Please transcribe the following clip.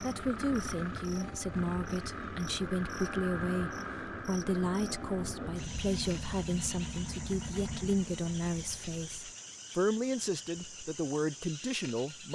"That will do, thank you," said Margaret, and she went quickly away, while delight caused by the pleasure of having something to give yet lingered on Mary's face. Firmly insisted that the word conditional